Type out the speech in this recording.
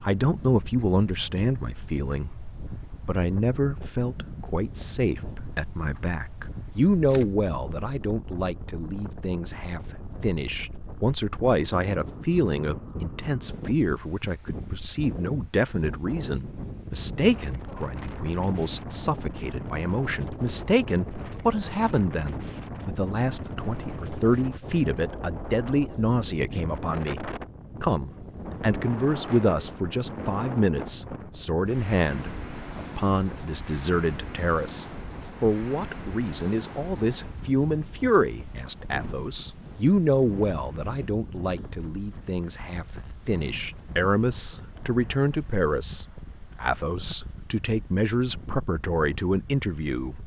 I don't know if you will understand my feeling, but I never felt quite safe at my back. You know well that I don't like to leave things half-finished. Once or twice I had a feeling of intense fear for which I could perceive no definite reason. "Mistaken!" cried the Queen, almost suffocated by emotion. "Mistaken! What has happened, then?" With the last 20 or 30 feet of it, a deadly nausea came upon me. "Come and converse with us for just 5 minutes, sword in hand, upon this deserted terrace." "For what reason is all this fume and fury?" asked Athos. "You know well that I don't like to leave things half-finished." "Aramis to return to Paris, Athos to take measures preparatory to an interview